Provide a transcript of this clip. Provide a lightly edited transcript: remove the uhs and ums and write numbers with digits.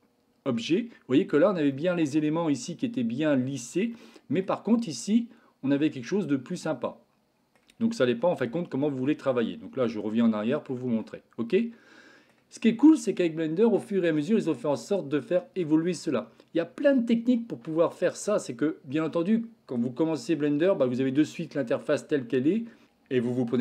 objet. Vous voyez que là, on avait bien les éléments ici qui étaient bien lissés, mais par contre, ici, on avait quelque chose de plus sympa. Donc, ça dépend en fin de compte comment vous voulez travailler. Donc là, je reviens en arrière pour vous montrer. OK ? Ce qui est cool, c'est qu'avec Blender, au fur et à mesure, ils ont fait en sorte de faire évoluer cela. Il y a plein de techniques pour pouvoir faire ça. C'est que, bien entendu, quand vous commencez Blender, vous avez de suite l'interface telle qu'elle est, et vous prenez